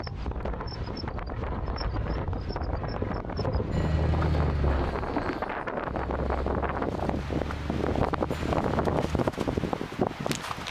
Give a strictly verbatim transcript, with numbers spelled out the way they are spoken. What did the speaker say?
(no speech)